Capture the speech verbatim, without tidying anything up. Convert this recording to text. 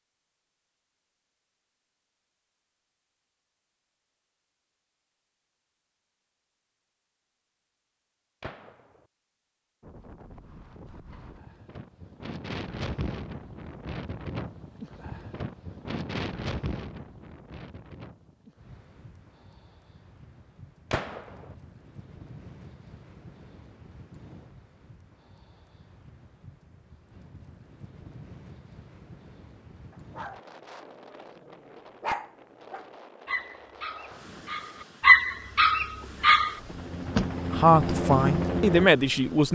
Hard to find, e dei medici